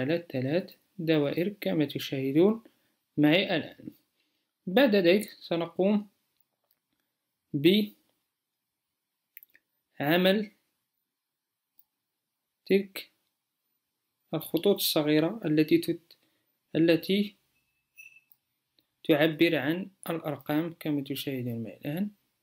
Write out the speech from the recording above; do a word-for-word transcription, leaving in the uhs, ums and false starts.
ثلاث ثلاث دوائر كما تشاهدون معي الآن. بعد ذلك سنقوم بعمل تلك الخطوط الصغيرة التي تت... التي تعبر عن الأرقام كما تشاهدون معي الآن.